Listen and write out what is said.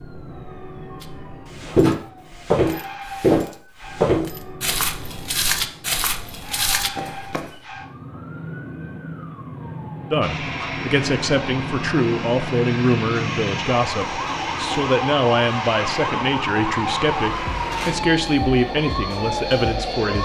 Done. Against accepting for true all floating rumor and village gossip, so that now I am by second nature a true skeptic, and scarcely believe anything unless the evidence for it is